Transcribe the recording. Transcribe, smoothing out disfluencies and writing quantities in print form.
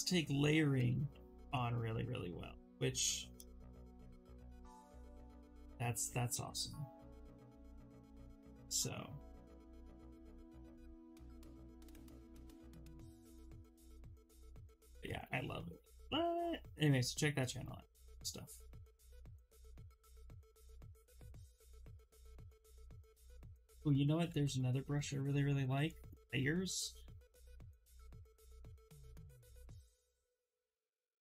take layering on really, really well, which that's awesome. So yeah, I love it. But anyway, so check that channel out. Stuff. Oh, you know what? There's another brush I really, really like. Layers.